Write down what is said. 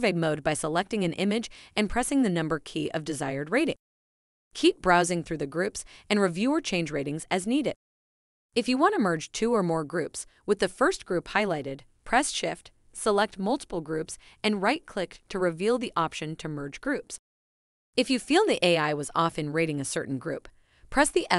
survey mode by selecting an image and pressing the number key of desired rating. Keep browsing through the groups and review or change ratings as needed. If you want to merge 2 or more groups, with the first group highlighted, press Shift, select multiple groups, and right-click to reveal the option to merge groups. If you feel the AI was off in rating a certain group, press the